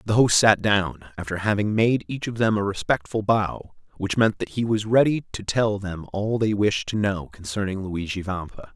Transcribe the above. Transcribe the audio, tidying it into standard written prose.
The host sat down after having made each of them a respectful bow, which meant that he was ready to tell them all they wished to know concerning Luigi Vampa.